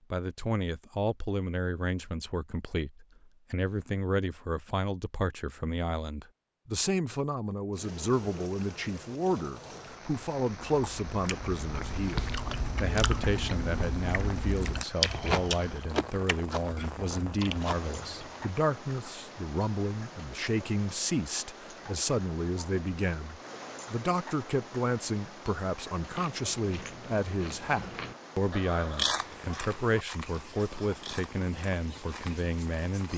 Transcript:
By the 20th all preliminary arrangements were complete, and everything ready for a final departure from the island. The same phenomena was observable in the chief warder, who followed close upon the prisoner's heels. The habitation that had now revealed itself well-lighted and thoroughly warmed was indeed marvelous. The darkness, the rumbling, and the shaking ceased as suddenly as they began. The doctor kept glancing, perhaps unconsciously, at his hat. Gourbi Island, and preparations were forthwith taken in hand for conveying man and beast